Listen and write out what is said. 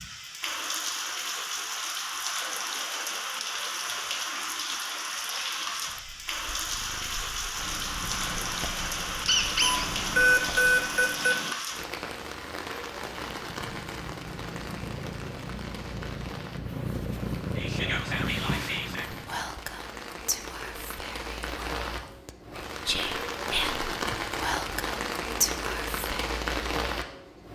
(no speech)